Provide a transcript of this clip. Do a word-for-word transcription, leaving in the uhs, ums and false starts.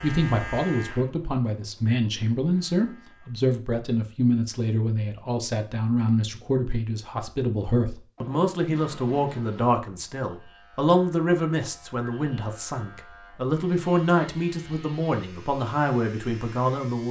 "You think my father was worked upon by this man Chamberlain, sir?" observed Breton a few minutes later, when they had all sat down round Mr. Quarterpage's hospitable hearth. "But mostly he loves to walk in the dark and still, along the river mists when the wind hath sunk, a little before night meeteth with the morning, upon the highway between Pegana and the